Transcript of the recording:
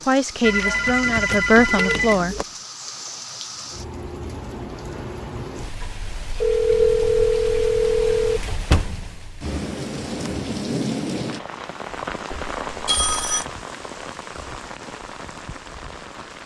Twice Katie was thrown out of her berth on the floor.